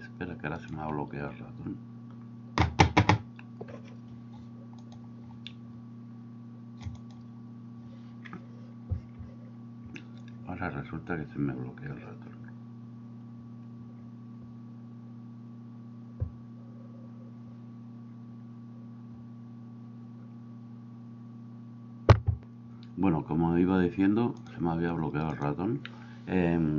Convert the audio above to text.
Espera, que ahora se me ha bloqueado el ratón. Ahora resulta que se me bloquea el ratón. Bueno, como iba diciendo, se me había bloqueado el ratón.